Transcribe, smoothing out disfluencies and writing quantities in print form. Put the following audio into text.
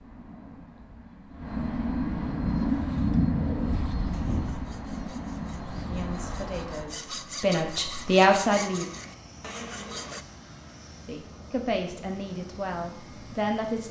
Onions, potatoes, spinach, the outside leaf. Cook paste and knead it well. Then let it